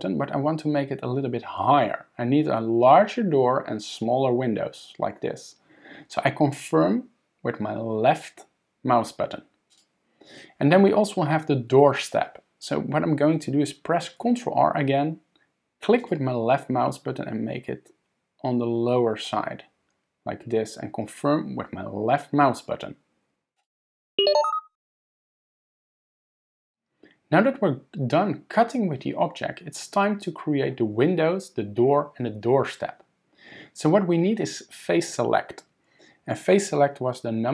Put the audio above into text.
but I want to make it a little bit higher. I need a larger door and smaller windows, like this. So I confirm with my left mouse button. And then we also have the door step. So what I'm going to do is press Ctrl R again, click with my left mouse button and make it on the lower side, like this, and confirm with my left mouse button. Now that we're done cutting with the object, it's time to create the windows, the door and the door step. So what we need is face select. And face select was the number